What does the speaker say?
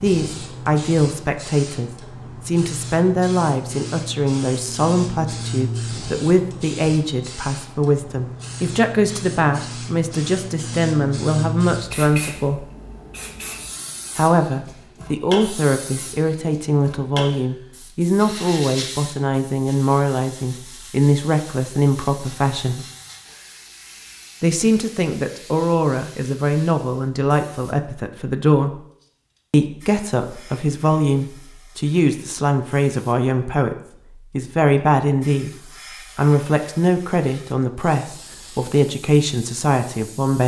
These ideal spectators seem to spend their lives in uttering those solemn platitudes that with the aged pass for wisdom. If Jack goes to the bat, Mr. Justice Denman will have much to answer for. However, the author of this irritating little volume is not always botanising and moralising in this reckless and improper fashion. They seem to think that aurora is a very novel and delightful epithet for the dawn. The get-up of his volume, to use the slang phrase of our young poets, is very bad indeed, and reflects no credit on the press of the Education Society of Bombay.